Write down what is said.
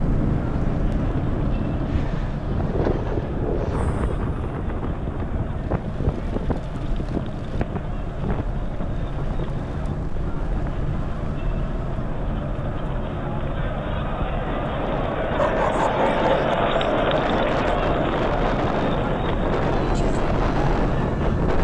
(no speech)